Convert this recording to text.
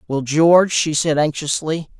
"Well, George," she said anxiously,